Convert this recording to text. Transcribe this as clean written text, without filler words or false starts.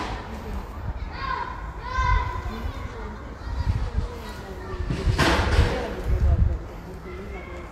(no speech)